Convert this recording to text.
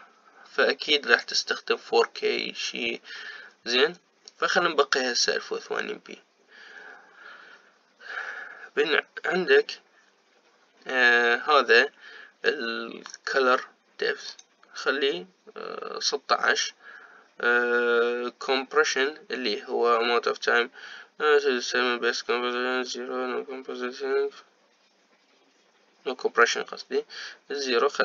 فأكيد راح تستخدم 4K شي زين. فخلنا نبقي هسه 1080p. عندك هذا الكلر ديبث خليه 16. compression اللي هو amount of time 7 best compression 0 no compression قصدي 0